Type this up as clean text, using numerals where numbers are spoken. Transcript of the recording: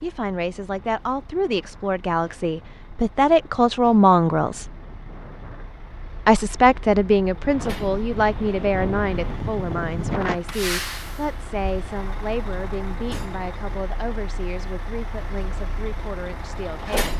You find races like that all through the explored galaxy. Pathetic cultural mongrels. I suspect that, being a principle you'd like me to bear in mind at the Fuller Mines when I see, let's say, some laborer being beaten by a couple of overseers with 3-foot lengths of 3/4-inch steel cable.